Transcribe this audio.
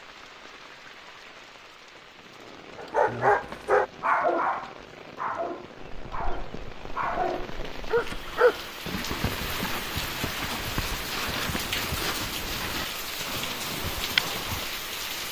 (no speech)